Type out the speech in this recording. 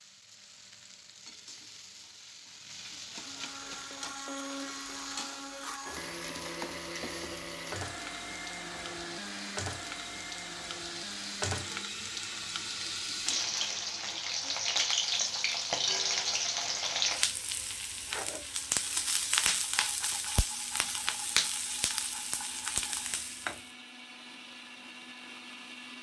(no speech)